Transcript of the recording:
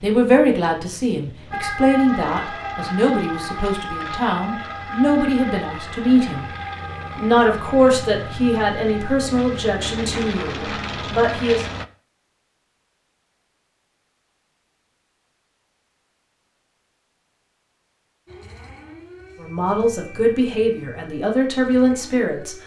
They were very glad to see him, explaining that, as nobody was supposed to be in town, nobody had been asked to meet him. Not, of course, that he had any personal objection to you, but he is... Were models of good behavior, and the other turbulent spirits